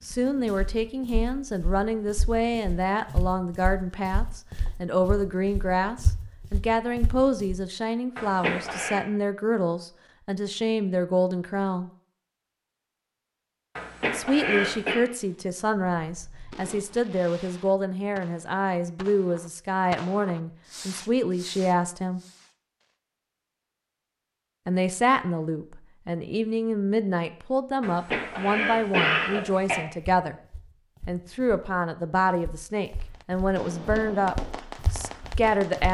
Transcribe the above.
Soon they were taking hands and running this way and that along the garden paths and over the green grass, and gathering posies of shining flowers to set in their girdles and to shame their golden crown. Sweetly she curtsied to Sunrise, as he stood there with his golden hair and his eyes blue as the sky at morning, and sweetly she asked him. And they sat in the loop, and evening and midnight pulled them up one by one, rejoicing together, and threw upon it the body of the snake, and when it was burned up, scattered the